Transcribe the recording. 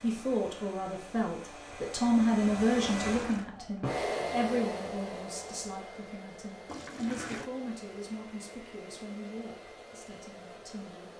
He thought, or rather felt, that Tom had an aversion to looking at him. Everyone almost disliked looking at him, and his deformity was more conspicuous when he walked, stating timidly.